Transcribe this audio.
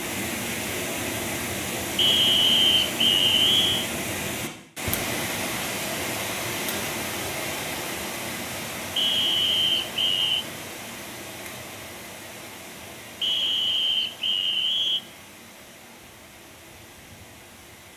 (no speech)